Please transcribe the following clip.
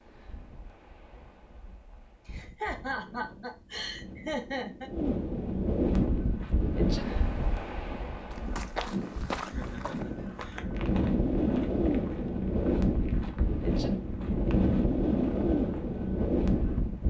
It's it's